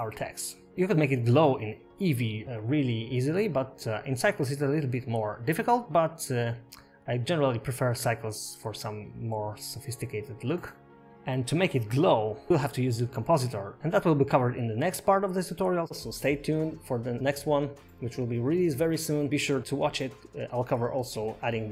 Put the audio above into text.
our text. You could make it glow in Eevee really easily, but in Cycles it's a little bit more difficult, but I generally prefer Cycles for some more sophisticated look. And to make it glow, we'll have to use the compositor, and that will be covered in the next part of this tutorial, so stay tuned for the next one, which will be released very soon. Be sure to watch it. I'll cover also adding